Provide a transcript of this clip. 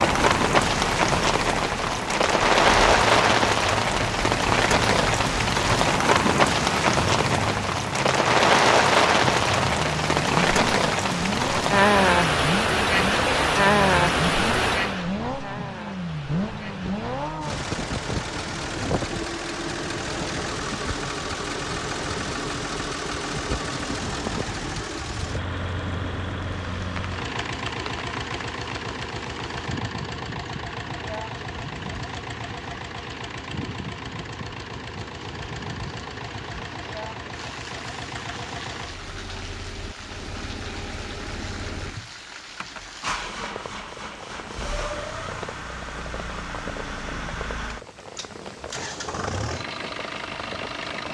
(no speech)